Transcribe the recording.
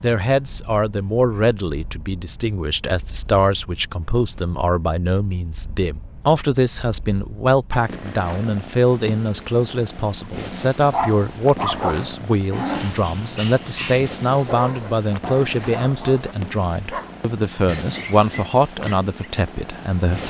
Their heads are the more readily to be distinguished, as the stars which compose them are by no means dim. After this has been well packed down and filled in as closely as possible, set up your water screws, wheels and drums and let the space now bounded by the enclosure be emptied and dried over the furnace, one for hot, another for tepid, and the